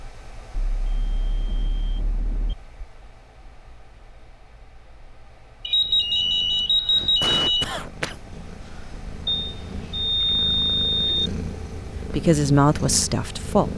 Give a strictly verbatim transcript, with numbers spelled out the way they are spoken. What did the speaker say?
Because his mouth was stuffed full.